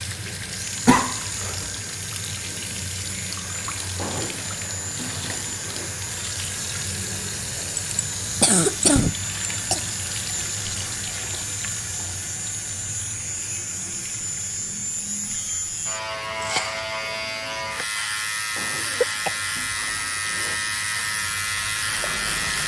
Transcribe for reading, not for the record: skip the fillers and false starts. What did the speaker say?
(no speech)